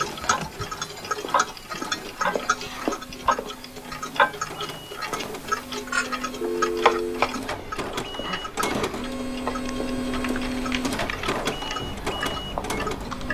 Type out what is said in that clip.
(no speech)